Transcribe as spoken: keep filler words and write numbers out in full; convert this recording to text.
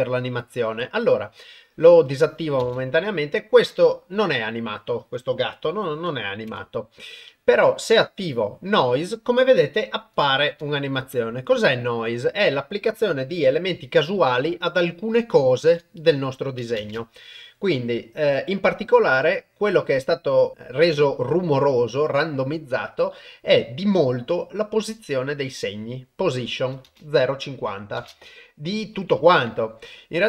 per l'animazione. Allora, lo disattivo momentaneamente. Questo non è animato, questo gatto no, non è animato. Però se attivo Noise, come vedete appare un'animazione. Cos'è Noise? È l'applicazione di elementi casuali ad alcune cose del nostro disegno. Quindi eh, in particolare quello che è stato reso rumoroso, randomizzato, è di molto la posizione dei segni, position zero virgola cinquanta, di tutto quanto. In